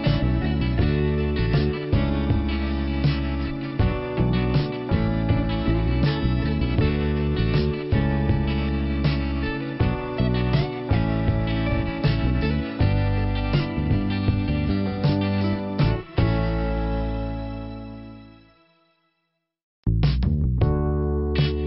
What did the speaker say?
(no speech)